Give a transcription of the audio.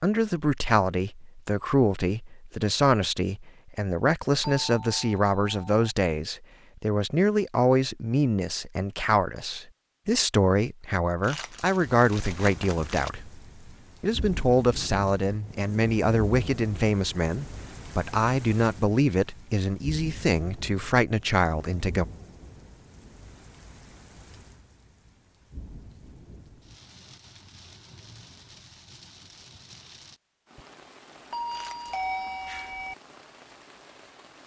Under the brutality, the cruelty, the dishonesty, and the recklessness of the sea robbers of those days, there was nearly always meanness and cowardice. This story, however, I regard with a great deal of doubt. It has been told of Saladin and many other wicked and famous men, but I do not believe it is an easy thing to frighten a child into going.